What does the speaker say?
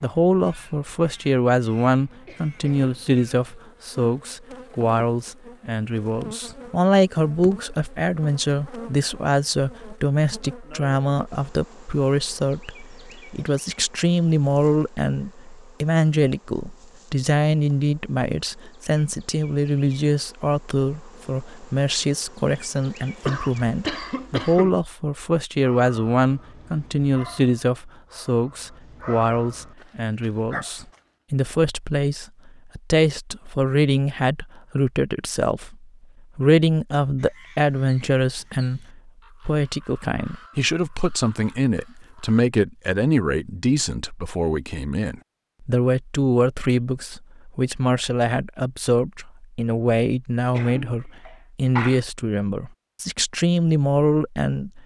The whole of her first year was one continual series of shocks, quarrels, and revolts. Unlike her books of adventure, this was a domestic drama of the purest sort. It was extremely moral and evangelical, designed indeed by its sensitively religious author for mercy's correction and improvement. The whole of her first year was one continual series of shocks, quarrels, and revolts. In the first place, a taste for reading had rooted itself. Reading of the adventurous and poetical kind. He should have put something in it to make it, at any rate, decent before we came in. There were 2 or 3 books which Marcella had absorbed in a way it now made her envious to remember. It's extremely moral and